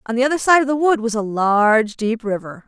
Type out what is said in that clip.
On the other side of the wood was a large, deep river.